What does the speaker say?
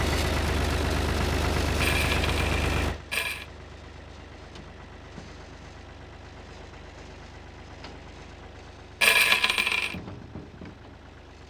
(no speech)